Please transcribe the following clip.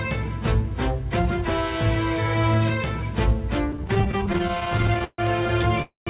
(no speech)